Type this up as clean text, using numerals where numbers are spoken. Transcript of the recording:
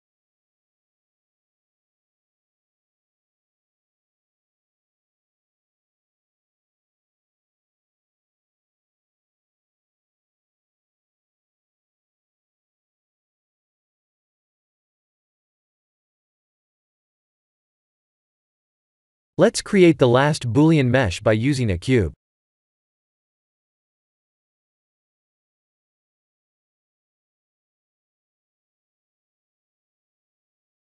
Let's create the last Boolean mesh by using a cube.